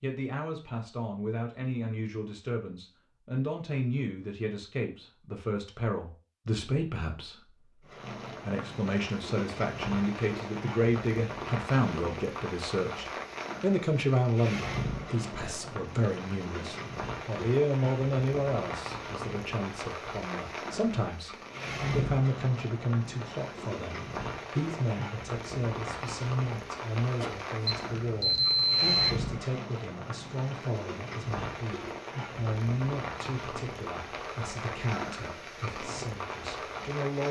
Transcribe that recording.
Yet the hours passed on without any unusual disturbance, and Dante knew that he had escaped the first peril. The spade, perhaps? An exclamation of satisfaction indicated that the gravedigger had found the object of his search. In the country around London, these pests were very numerous, while here, more than anywhere else, was there a chance of plunder. Sometimes, when they found the country becoming too hot for them, these men would take service for some night when those were going to the war. That was to take with him a strong following as might be, and not too particular as to the character of his soldiers.